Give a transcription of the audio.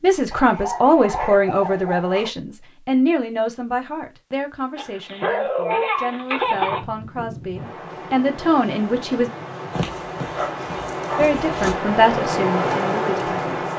Mrs. Crump is always poring over the Revelations, and nearly knows them by heart. Their conversation, therefore, generally fell upon Crosbie, and the tone in which he was very different from that assumed in Lily's presence.